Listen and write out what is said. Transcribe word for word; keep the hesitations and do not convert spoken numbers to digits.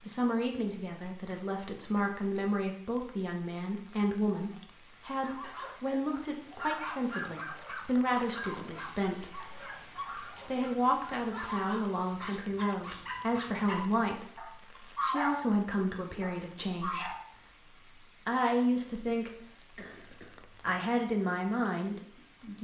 The summer evening together that had left its mark on the memory of both the young man and woman had, when looked at quite sensibly, been rather stupidly spent. They had walked out of town along a country road. As for Helen White, she also had come to a period of change. I used to think I had it in my mind